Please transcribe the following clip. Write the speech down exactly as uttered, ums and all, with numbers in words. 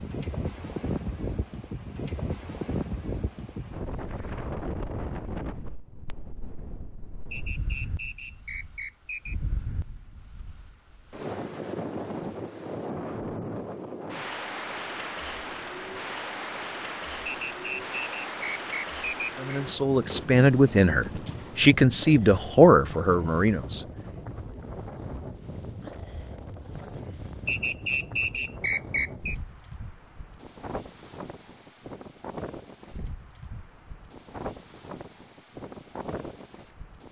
Feminine soul expanded within her. She conceived a horror for her merinos.